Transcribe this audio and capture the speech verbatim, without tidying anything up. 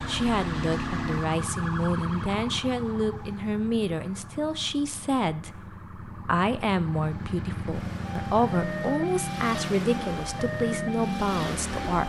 She had looked at the rising moon and then she had looked in her mirror and still she said, I am more beautiful. Moreover, almost as ridiculous to place no bounds to our